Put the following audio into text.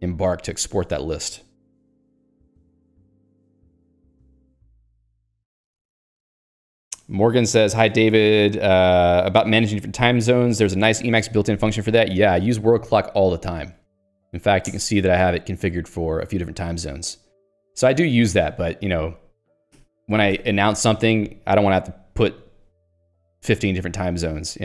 Embark to export that list. Morgan says, hi, David. About managing different time zones, there's a nice Emacs built-in function for that. Yeah, I use world clock all the time. In fact, you can see that I have it configured for a few different time zones. So I do use that, but you know, when I announce something, I don't want to have to put 15 different time zones.